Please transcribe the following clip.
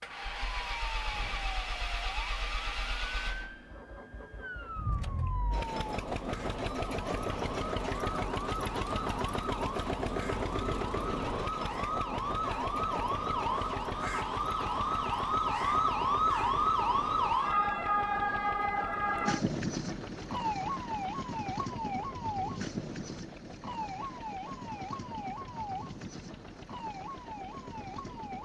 (no speech)